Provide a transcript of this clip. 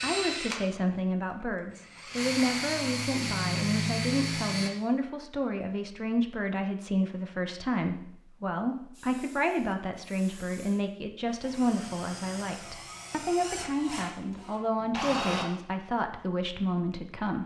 I was to say something about birds. There was never a weekend by in which I didn't tell them a wonderful story of a strange bird I had seen for the first time. Well, I could write about that strange bird and make it just as wonderful as I liked. Nothing of the kind happened, although on 2 occasions I thought the wished moment had come.